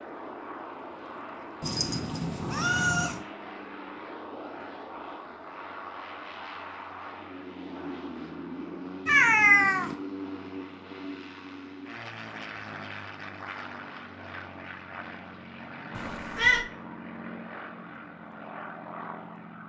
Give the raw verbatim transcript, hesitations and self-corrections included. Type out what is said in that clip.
(no speech)